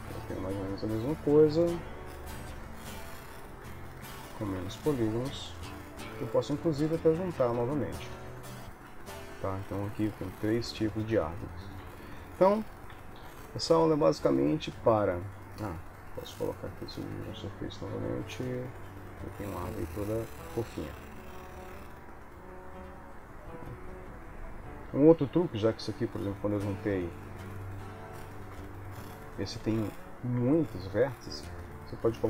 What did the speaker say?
Aqui é mais ou menos a mesma coisa, com menos polígonos. Eu posso inclusive até juntar novamente. Tá? Então aqui eu tenho 3 tipos de árvores. Então, essa aula é basicamente para... posso colocar aqui esse Visual Surface novamente. Eu tenho uma árvore toda fofinha. Um outro truque, já que isso aqui, por exemplo, quando eu juntei, esse tem muitos vértices, você pode colocar